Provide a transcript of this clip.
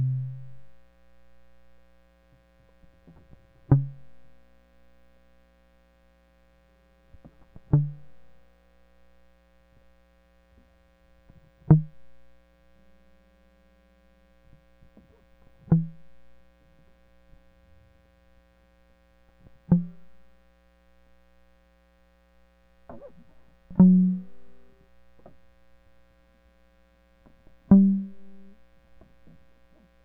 (no speech)